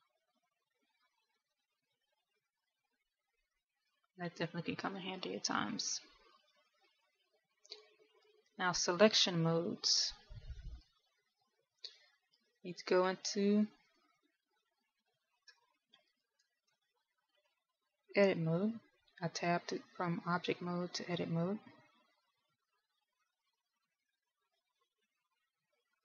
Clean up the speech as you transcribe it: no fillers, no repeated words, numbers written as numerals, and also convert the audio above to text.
That definitely can come in handy at times. Now selection modes. Need to go into edit mode. I tabbed it from object mode to edit mode.